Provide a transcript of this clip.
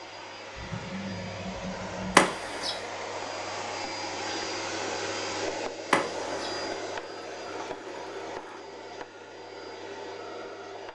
(no speech)